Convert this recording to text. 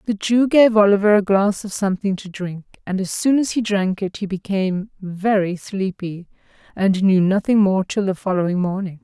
The Jew gave Oliver a glass of something to drink, and as soon as he drank it, he became very sleepy, and knew nothing more till the following morning.